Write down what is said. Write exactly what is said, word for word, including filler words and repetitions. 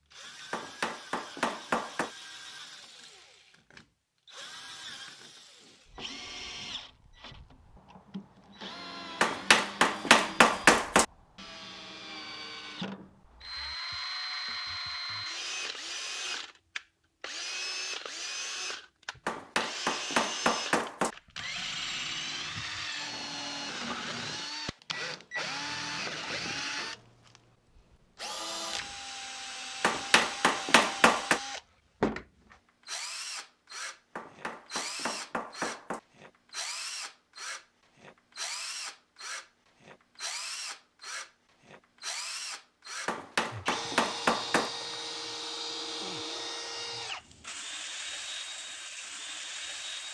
(no speech)